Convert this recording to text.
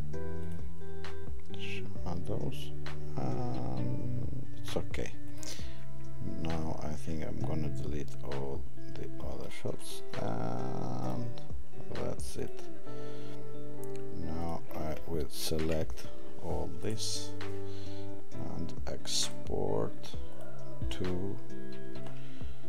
shadows, and it's okay. Now I think I'm gonna delete all the other shots, and that's it. Now I will select all this and export to